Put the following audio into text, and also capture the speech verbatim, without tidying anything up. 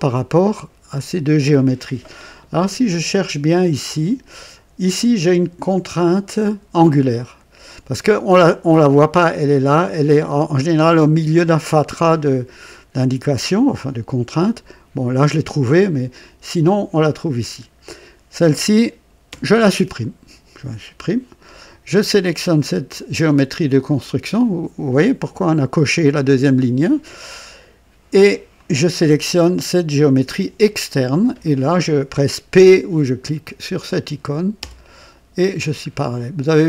par rapport à ces deux géométries. Alors si je cherche bien ici, ici j'ai une contrainte angulaire. Parce qu'on la, on la voit pas, elle est là, elle est en, en général au milieu d'un fatras d'indications, enfin de contraintes. Bon, là je l'ai trouvée, mais sinon on la trouve ici. Celle-ci, je la supprime. Je la supprime. Je sélectionne cette géométrie de construction. Vous, vous voyez pourquoi on a coché la deuxième ligne. Et je sélectionne cette géométrie externe. Et là, je presse P ou je clique sur cette icône. Et je suis parallèle. Vous avez